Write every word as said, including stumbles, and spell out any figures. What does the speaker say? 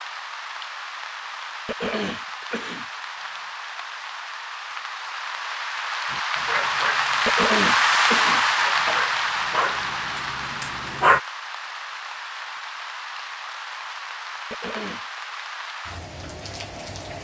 (no speech)